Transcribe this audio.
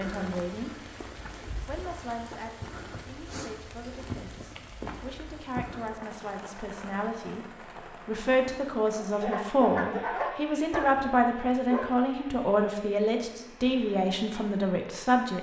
I'm waiting. When my slide is active, it indicates positive things. Wishing to characterize my slide's personality, referred to the causes of her fall, he was interrupted by the President calling him to order for the alleged deviation from the direct subject.